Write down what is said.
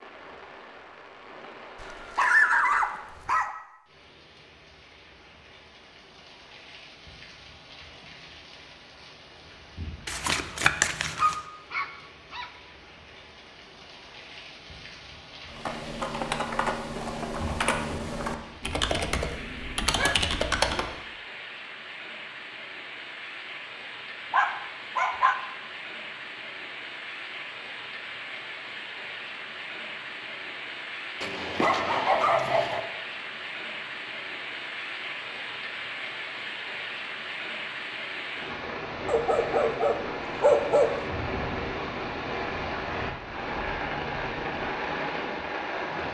(no speech)